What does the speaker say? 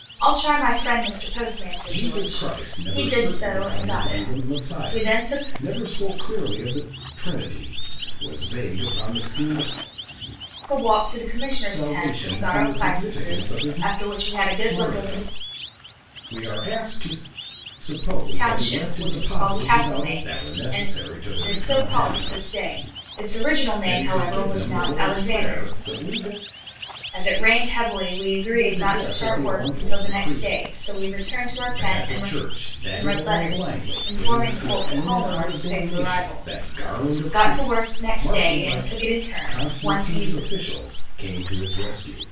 I'll try my friend Mr. Postman, said George. He did so and got it. We then took... Never spoke clearly of the Trinity. Was vague upon the schemes. A walk to the commissioner's tent and got our licenses, after which we had a good look at it. We are asked to suppose Township, which is called Castlemaine, and it is so called to this day. Its original name, however, was Mount Alexander. As it rained heavily, we agreed not to start work until the next day, so we returned to our tent and read letters, informing folks at home of our safe arrival. Got to work next day and took it in turns, once easily.